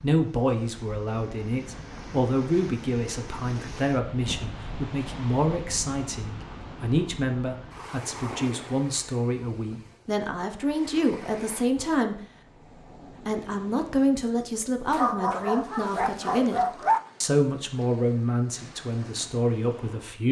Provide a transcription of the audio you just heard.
No boys were allowed in it, although Ruby Gillis opined that their admission would make it more exciting, and each member had to produce one story a week. Then I've dreamed you at the same time, and I'm not going to let you slip out of my dream now I've got you in it. So much more romantic to end the story up with a few